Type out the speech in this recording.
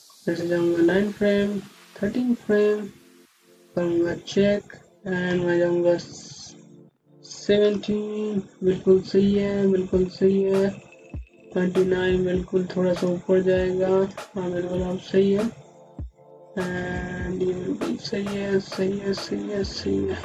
जाऊंगा 9 frame, 13 frame, करूँगा check and मैं जाऊँगा 17, बिल्कुल सही है, बिल्कुल सही है। 29 बिल्कुल थोड़ा सा ऊपर जाएगा, हाँ बिल्कुल आप सही है, एंड ये बिल्कुल सही है, सही है, सही है, सही है।